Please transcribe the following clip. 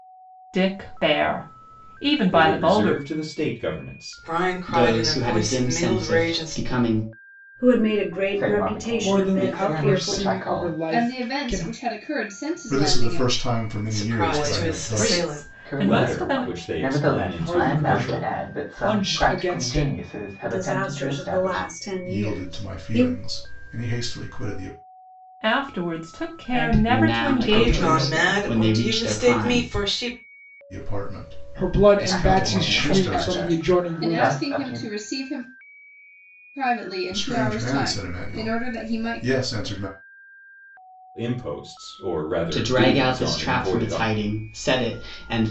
Dick Bear. Even by the vulgar. To the state governments. Brian cried in a voice of middle rage, becoming. Who had made a great reputation of being fierce and the events which had occurred since his landing. This is the first time for many years. And most of them, nevertheless, I am bound to add that some practical geniuses have attempted to the last 10 years. Yielded to my feelings, and he hastily quitted the. Afterwards, took care never to engage her. Mad, or do you mistake me for a sheep? The apartment. Her blood and Batsy's shrieks from the adjoining room. And asking him to receive him privately in 2 hours' time, in order that he might. Yes, answered Matt. Imposts, or rather, to drag out this trap from its hiding, set it, and